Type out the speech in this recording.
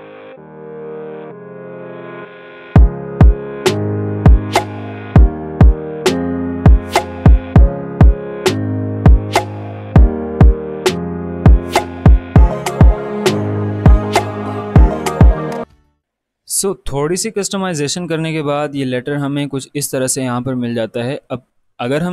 थोड़ी सी कस्टमाइजेशन करने के बाद ये लेटर हमें कुछ इस तरह से यहाँ पर मिल जाता है। अब अगर हम